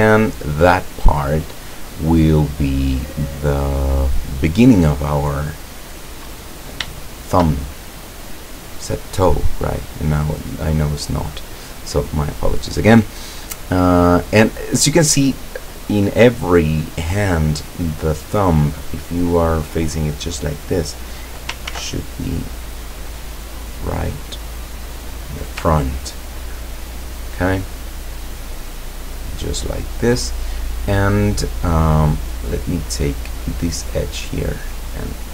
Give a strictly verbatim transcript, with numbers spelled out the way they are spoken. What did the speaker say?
and that part will be the beginning of our thumb. Said toe, right? And now I know it's not, so my apologies again. Uh, and as you can see, in every hand, the thumb, if you are facing it just like this, should be right in the front. Okay, just like this. And um, let me take this edge here and